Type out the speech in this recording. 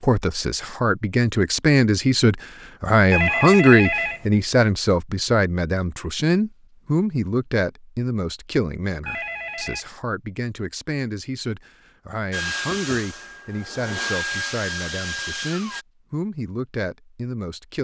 Porthos's heart began to expand as he said, "I am hungry," and he sat himself beside Madame Truchen, whom he looked at in the most killing manner. His heart began to expand as he said, "I am hungry," and he sat himself beside Madame Truchen, whom he looked at in the most killing